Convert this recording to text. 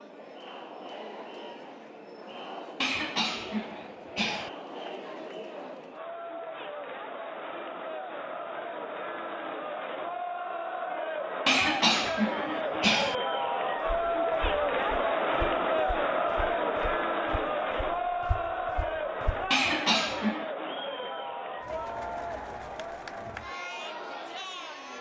(no speech)